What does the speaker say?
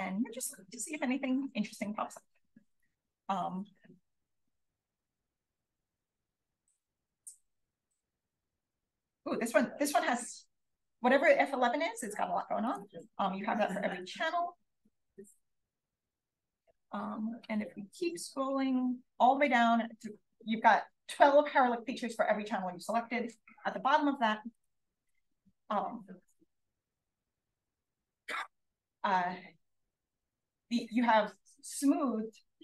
And we're just going to see if anything interesting pops up. Ooh, this one has whatever F11 is, it's got a lot going on. You have that for every channel. And if we keep scrolling all the way down, you've got 12 hierarchic features for every channel you selected. At the bottom of that, you have smoothed